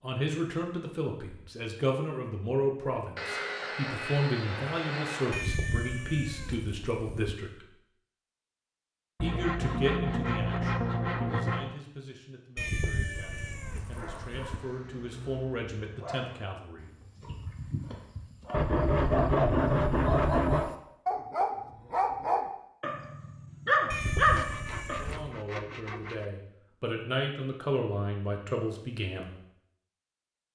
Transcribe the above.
On his return to the Philippines as governor of the Moro province, he performed an invaluable service in bringing peace to this troubled district. Eager to get into the action, he resigned his position at the military academy and was transferred to his former regiment, the 10th Cavalry. All right during the day, but at night on the color line my troubles began.